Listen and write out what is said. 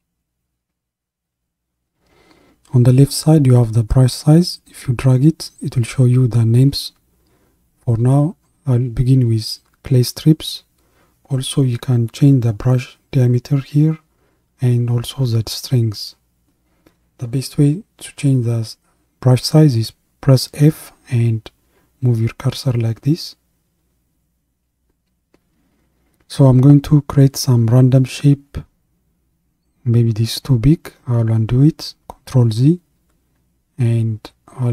On the left side you have the brush size. If you drag it, it will show you the names. For now I'll begin with clay strips. Also you can change the brush diameter here and also the strings. The best way to change the brush size is press F and move your cursor like this. So I'm going to create some random shape. Maybe this is too big. I'll undo it, Ctrl Z, and I'll